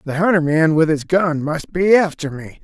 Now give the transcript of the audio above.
The hunter man with his gun must be after me.